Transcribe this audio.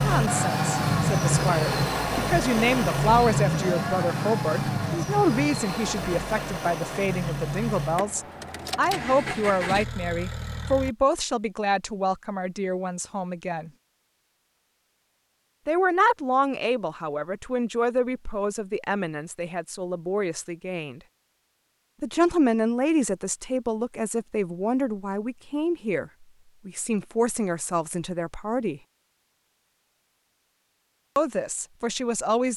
Nonsense, said the squire. Because you named the flowers after your brother Hobart, there's no reason he should be affected by the fading of the dingle bells. I hope you are right, Mary, for we both shall be glad to welcome our dear ones home again. They were not long able, however, to enjoy the repose of the eminence they had so laboriously gained. The gentlemen and ladies at this table look as if they've wondered why we came here. We seem forcing ourselves into their party. Know this, for she was always